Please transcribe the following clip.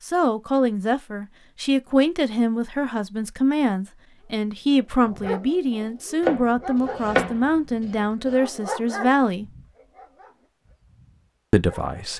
So, calling Zephyr, she acquainted him with her husband's commands, and he, promptly obedient, soon brought them across the mountain down to their sister's valley. The device